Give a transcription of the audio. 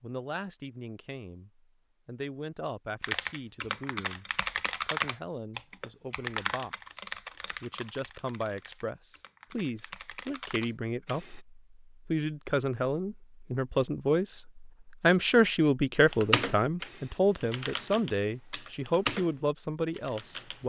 When the last evening came, and they went up after tea to the blue room, Cousin Helen was opening the box, which had just come by express. "Please, let Katie bring it up," pleaded Cousin Helen in her pleasant voice. "I am sure she will be careful this time," and told him that some day she hoped he would love somebody else